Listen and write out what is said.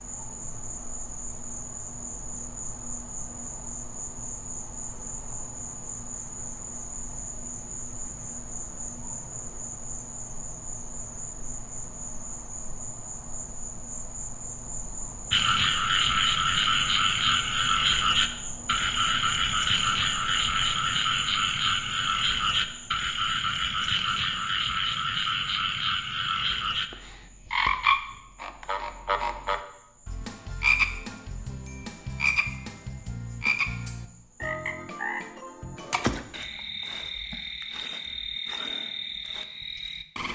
(no speech)